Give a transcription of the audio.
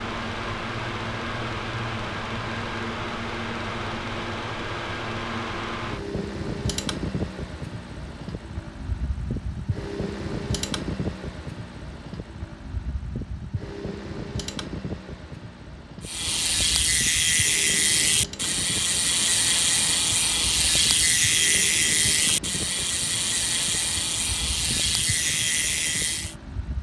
(no speech)